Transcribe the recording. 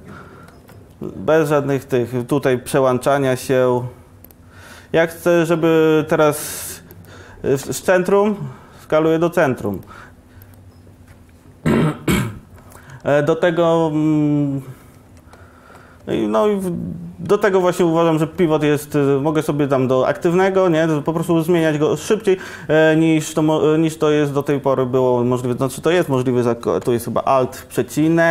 Bez żadnych tych tutaj przełączania się. Jak chcę, żeby teraz z centrum, skaluję do centrum. Do tego do tego właśnie uważam, że pivot jest, mogę sobie tam do aktywnego, nie, po prostu zmieniać go szybciej niż to jest do tej pory było możliwe. Znaczy to jest możliwe, tu jest chyba alt, przecinek.